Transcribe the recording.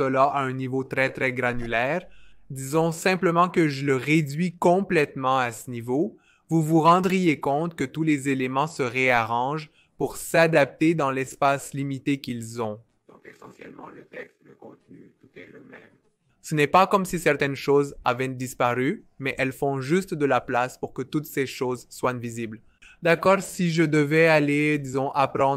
là à un niveau très très granulaire. Disons simplement que je le réduis complètement à ce niveau. Vous vous rendriez compte que tous les éléments se réarrangent pour s'adapter dans l'espace limité qu'ils ont. Donc essentiellement le texte, le contenu, tout est le même. Ce n'est pas comme si certaines choses avaient disparu, mais elles font juste de la place pour que toutes ces choses soient visibles. D'accord, si je devais aller, disons, apprendre